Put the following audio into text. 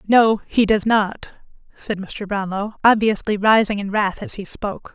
"No, he does not," said Mr. Brownlow, obviously rising in wrath as he spoke.